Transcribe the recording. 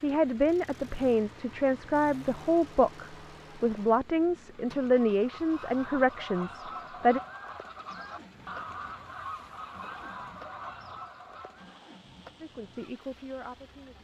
He had been at the pains to transcribe the whole book, with blottings, interlineations, and corrections, that frequency equal to your opportunity.